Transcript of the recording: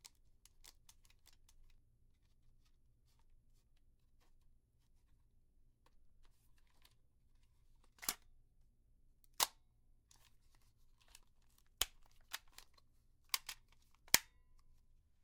(no speech)